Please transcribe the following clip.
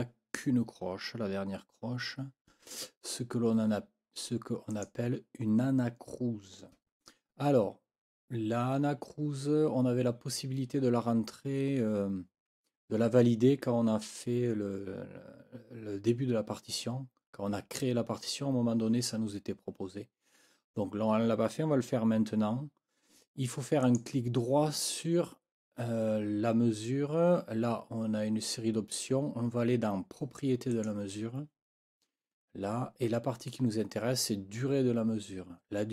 qu'une croche, la dernière croche, ce qu'on appelle une anacrouse. Alors, la anacrouse, on avait la possibilité de la rentrer, de la valider quand on a fait le début de la partition. Quand on a créé la partition, à un moment donné, ça nous était proposé. Donc là, on ne l'a pas fait, on va le faire maintenant. Il faut faire un clic droit sur la mesure. Là, on a une série d'options. On va aller dans Propriétés de la mesure. Là, et la partie qui nous intéresse, c'est Durée de la mesure.